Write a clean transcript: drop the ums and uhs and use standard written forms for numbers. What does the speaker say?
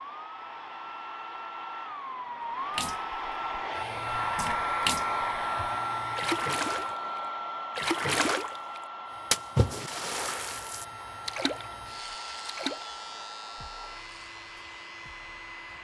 (no speech)